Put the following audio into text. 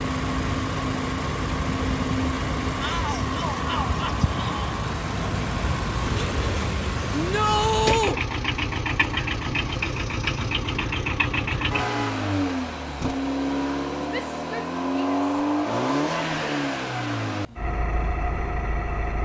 (no speech)